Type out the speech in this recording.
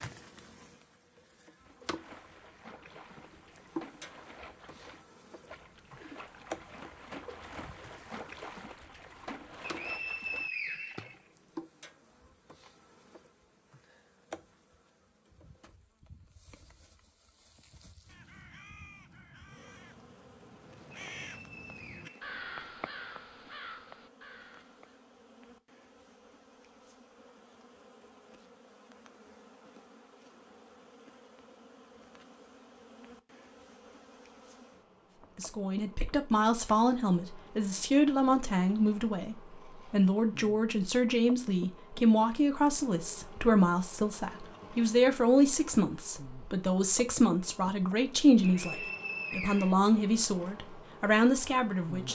Gascoyne had picked up Myles's fallen helmet as the Sieur de la Montaigne moved away, and Lord George and Sir James Lee came walking across the lists to where Myles still sat. He was there for only 6 months, but those 6 months wrought a great change in his life. Upon the long heavy sword, around the scabbard of which